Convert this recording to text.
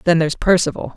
Then there's Percival.